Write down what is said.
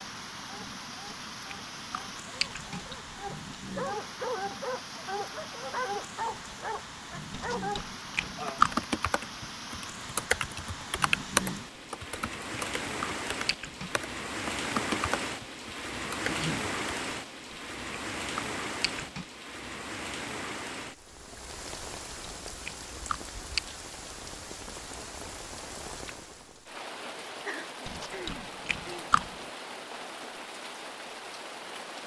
(no speech)